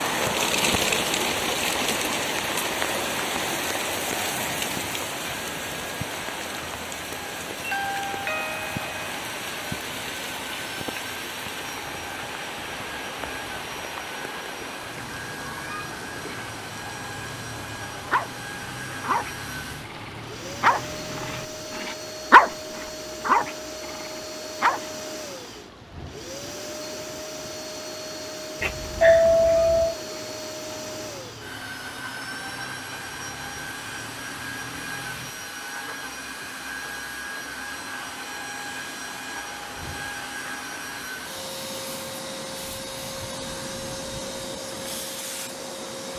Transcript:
(no speech)